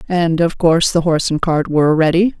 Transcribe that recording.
And of course the horse and cart were ready.